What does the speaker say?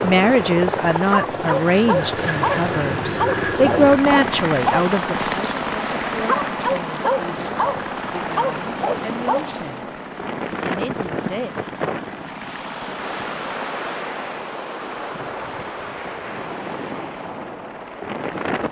Marriages are not arranged in the suburbs. They grow naturally out of the and in his bed.